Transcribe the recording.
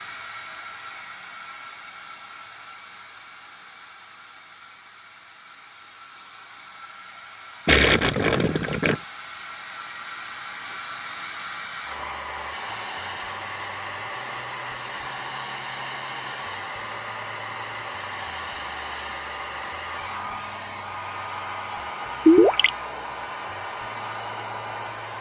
(no speech)